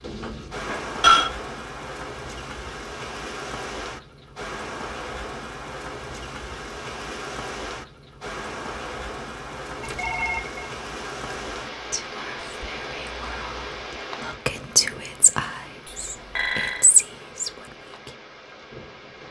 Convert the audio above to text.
Look into its eyes. It sees what we can.